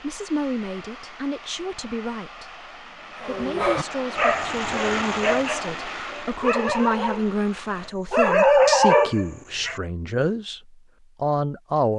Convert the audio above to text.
Mrs. Murray made it, and it's sure to be right. It may be straws brought short away and be roasted, according to my having grown fat or thin. Seek you, strangers, on our